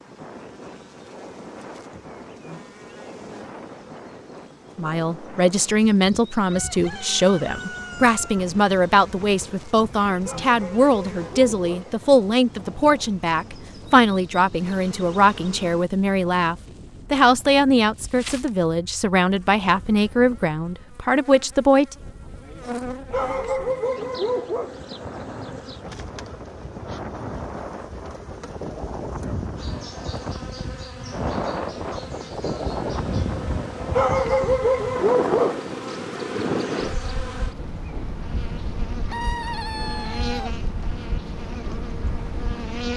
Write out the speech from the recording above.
Mile, registering a mental promise to show them. Grasping his mother about the waist with both arms, Tad whirled her dizzily the full length of the porch and back, finally dropping her into a rocking chair with a merry laugh. The house lay on the outskirts of the village, surrounded by half an acre of ground, part of which the boy...